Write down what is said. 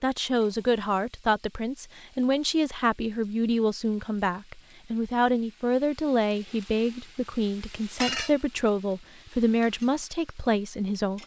"That shows a good heart," thought the prince, "and when she is happy her beauty will soon come back;" and without any further delay he begged the queen to consent to their betrothal, for the marriage must take place in his own castle.